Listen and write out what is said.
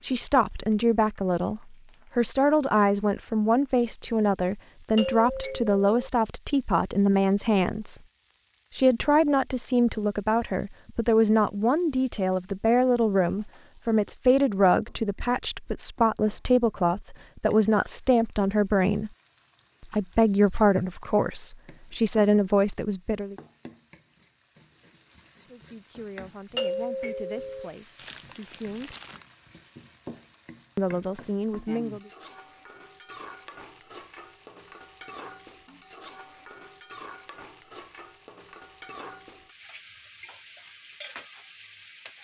She stopped and drew back a little. Her startled eyes went from one face to another, then dropped to the Lowestoft teapot in the man's hands. She had tried not to seem to look about her, but there was not one detail of the bare little room, from its faded rug to the patched but spotless tablecloth, that was not stamped on her brain. "I beg your pardon, of course," she said in a voice that was bitterly. "If you curio hunting, it won't be to this place," he fumed. The little scene with mingled.